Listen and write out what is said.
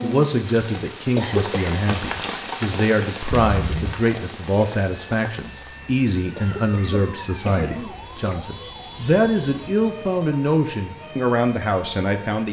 It was suggested that kings must be unhappy, because they are deprived of the greatest of all satisfactions, easy and unreserved society. Johnson. That is an ill-founded notion. Around the house, and I found the